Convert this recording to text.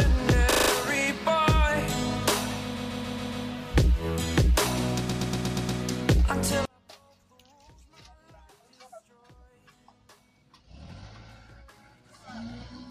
(no speech)